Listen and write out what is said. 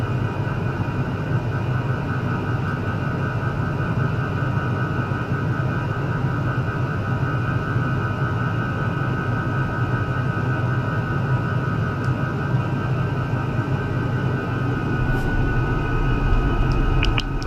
(no speech)